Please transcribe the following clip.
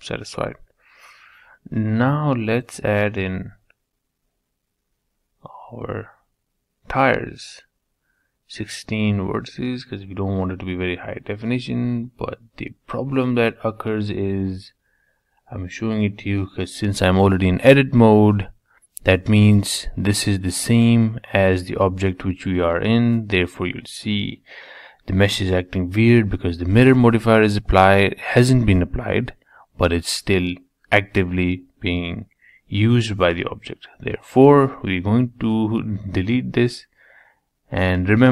satisfied. Now let's add in our tires. 16 vertices, because we don't want it to be very high definition. But the problem that occurs is, I'm showing it to you because since I'm already in edit mode, that means this is the same as the object which we are in. Therefore you'll see the mesh is acting weird because the mirror modifier is applied, hasn't been applied, but it's still actively being used by the object. Therefore we're going to delete this, and remember